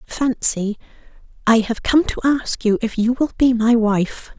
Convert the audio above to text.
Fancy, I have come to ask you if you will be my wife.